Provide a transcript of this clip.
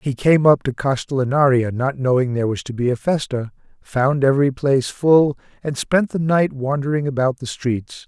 He came up to Castellinaria, not knowing there was to be a festa, found every place full, and spent the night wandering about the streets.